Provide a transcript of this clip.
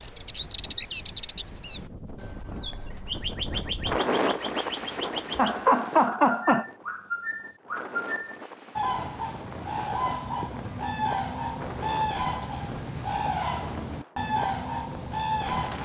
(no speech)